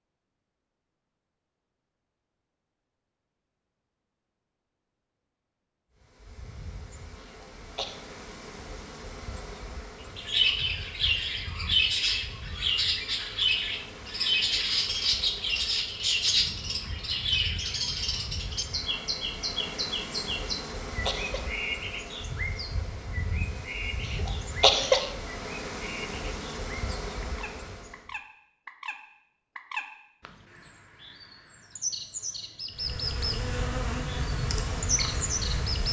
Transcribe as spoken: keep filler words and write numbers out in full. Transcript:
(no speech)